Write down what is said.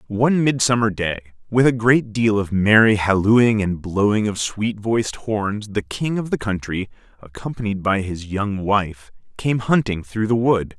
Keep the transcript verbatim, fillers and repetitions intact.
One midsummer day, with a great deal of merry hallooing and blowing of sweet-voiced horns, the king of the country, accompanied by his young wife, came hunting through the wood.